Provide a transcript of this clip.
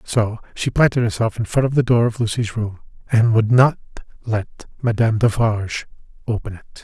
So she planted herself in front of the door of Lucy's room, and would not let Madame Defarge open it.